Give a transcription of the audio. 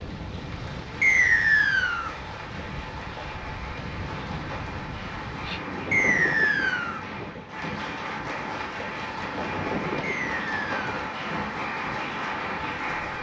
(no speech)